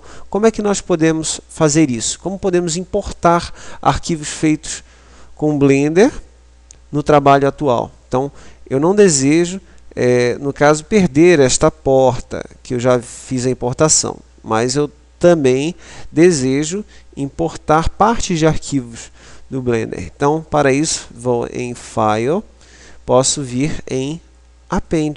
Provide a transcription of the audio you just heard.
Como é que nós podemos fazer isso? Como podemos importar arquivos feitos com Blender no trabalho atual? Então, eu não desejo, no caso, perder esta porta que eu já fiz a importação, mas eu também desejo importar partes de arquivos do Blender. Então, para isso, vou em File, posso vir em Append.